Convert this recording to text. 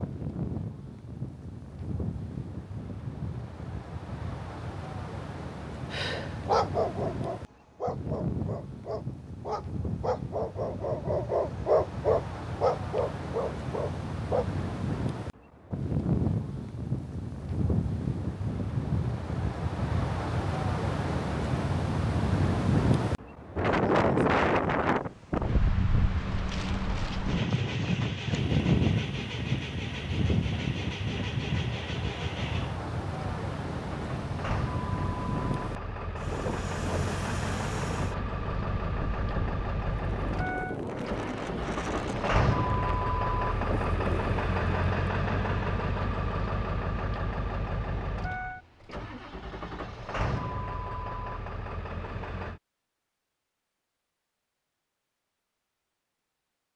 (no speech)